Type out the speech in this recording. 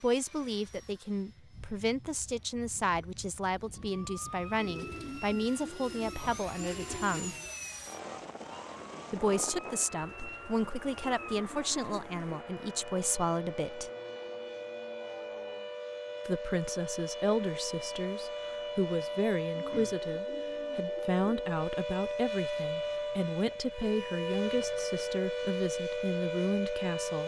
Boys believe that they can prevent the stitch in the side, which is liable to be induced by running, by means of holding a pebble under the tongue. The boys took the stump, and quickly cut up the unfortunate little animal, and each boy swallowed a bit. The princess's elder sisters, who was very inquisitive, had found out about everything, and went to pay her youngest sister a visit in the ruined castle.